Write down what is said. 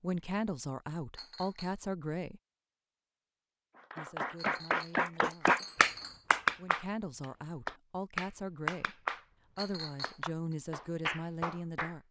When candles are out, all cats are gray. He's as good as my lady in the dark. When candles are out, all cats are gray. Otherwise, Joan is as good as my lady in the dark.